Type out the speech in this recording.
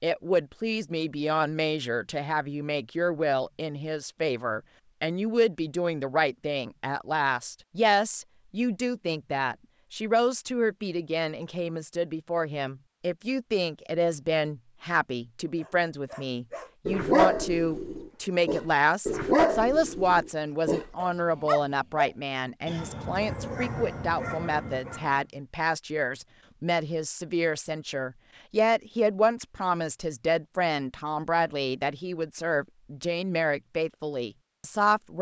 It would please me beyond measure to have you make your will in his favor, and you would be doing the right thing at last." "Yes, you do think that." She rose to her feet again and came and stood before him. "If you think it has been happy to be friends with me, you'd want to make it last." Silas Watson was an honorable and upright man, and his client's frequent doubtful methods had, in past years, met his severe censure. Yet he had once promised his dead friend Tom Bradley that he would serve Jane Merrick faithfully. A soft